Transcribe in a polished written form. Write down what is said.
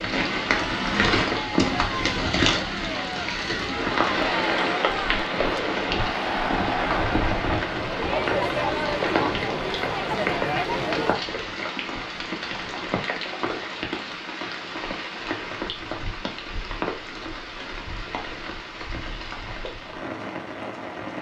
(no speech)